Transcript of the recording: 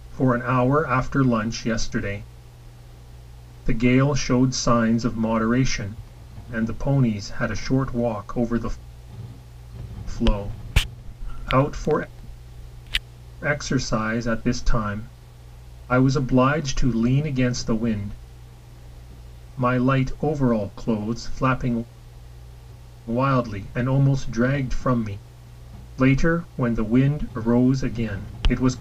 For an hour after lunch yesterday. The gale showed signs of moderation, and the ponies had a short walk over the floe. Out for exercise at this time, I was obliged to lean against the wind, my light overall clothes flapping wildly and almost dragged from me. Later, when the wind arose again, it was